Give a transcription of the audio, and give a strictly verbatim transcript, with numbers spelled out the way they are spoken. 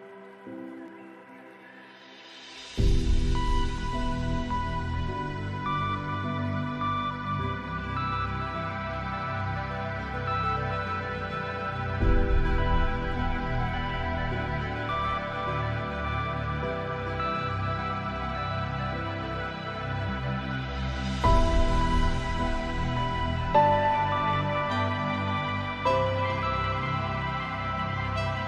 (no speech)